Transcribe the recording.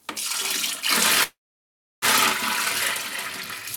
(no speech)